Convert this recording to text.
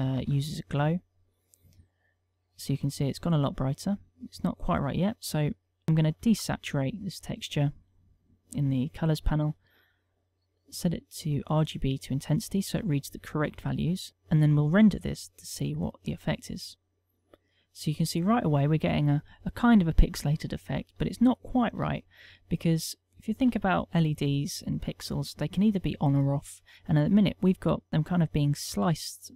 uses a glow. So you can see it's gone a lot brighter. It's not quite right yet, so I'm going to desaturate this texture in the colours panel, set it to RGB to intensity so it reads the correct values, and then we'll render this to see what the effect is. So you can see right away we're getting a kind of a pixelated effect, but it's not quite right, because if you think about LEDs and pixels, they can either be on or off, and at the minute we've got them kind of being sliced